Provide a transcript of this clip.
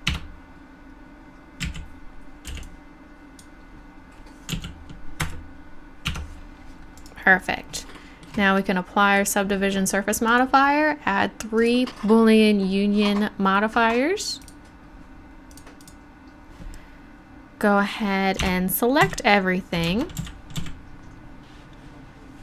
Perfect. Now we can apply our subdivision surface modifier, add 3 Boolean union modifiers. Go ahead and select everything.